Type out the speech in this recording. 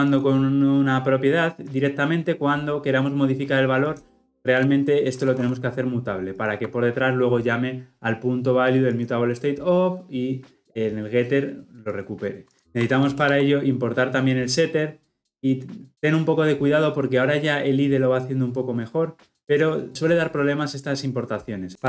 con una propiedad directamente, cuando queramos modificar el valor, realmente esto lo tenemos que hacer mutable para que por detrás luego llame al punto value del mutable state of y en el getter lo recupere. Necesitamos para ello importar también el setter y ten un poco de cuidado porque ahora ya el IDE lo va haciendo un poco mejor, pero suele dar problemas estas importaciones.